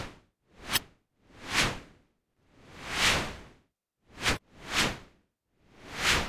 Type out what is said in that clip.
(no speech)